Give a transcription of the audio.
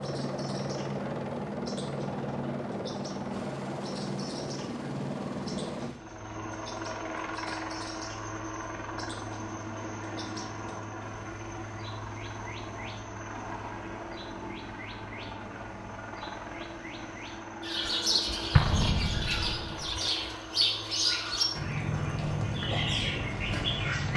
(no speech)